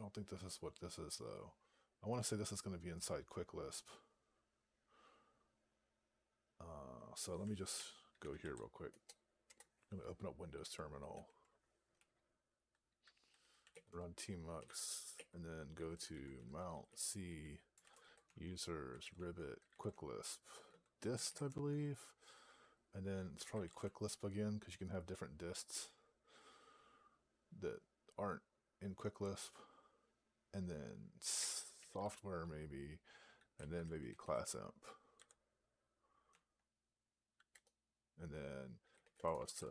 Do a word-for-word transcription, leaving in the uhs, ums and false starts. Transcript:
I don't think this is what this is, though. I want to say this is going to be inside QuickLisp. Uh, so let me just go here real quick. I'm going to open up Windows Terminal. Run tmux, and then go to Mount C, Users, Ribbit, QuickLisp, dist, I believe. And then it's probably QuickLisp again, because you can have different dists that aren't in QuickLisp. And then software maybe, and then maybe ClassImp. And then if I was to